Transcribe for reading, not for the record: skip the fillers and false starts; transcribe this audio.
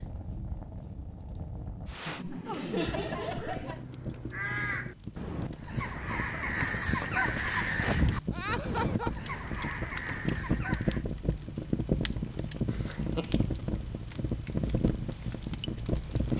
(no speech)